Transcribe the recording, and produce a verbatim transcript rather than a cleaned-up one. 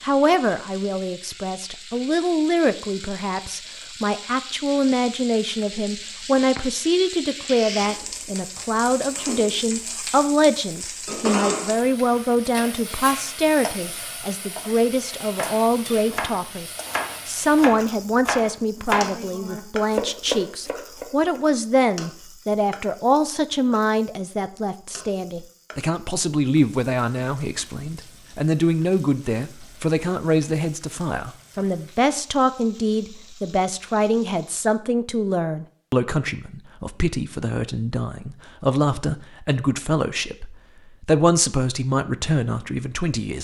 However, I really expressed, a little lyrically perhaps, my actual imagination of him when I proceeded to declare that, in a cloud of tradition, of legend, he might very well go down to posterity as the greatest of all great talkers. Someone had once asked me privately, with blanched cheeks, what it was then that after all such a mind as that left standing. They can't possibly live where they are now, he explained, and they're doing no good there, for they can't raise their heads to fire. From the best talk indeed, the best writing had something to learn. Fellow countrymen, of pity for the hurt and dying, of laughter and good fellowship, that one supposed he might return after even twenty years